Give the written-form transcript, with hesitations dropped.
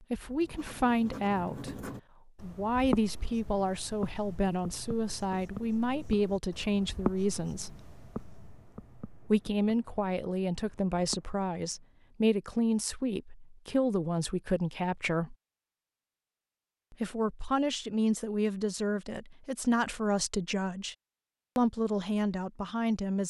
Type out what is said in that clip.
If we can find out why these people are so hell-bent on suicide, we might be able to change the reasons. We came in quietly and took them by surprise, made a clean sweep, killed the ones we couldn't capture. If we're punished, it means that we have deserved it. It's not for us to judge. Plump little handout behind him is